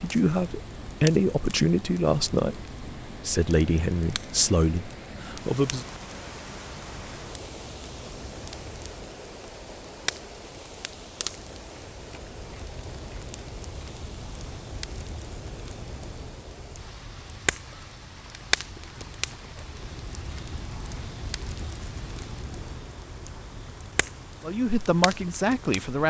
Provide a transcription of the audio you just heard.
"Did you have any opportunity last night," said Lady Henry, slowly, "of Well, you hit the mark exactly for the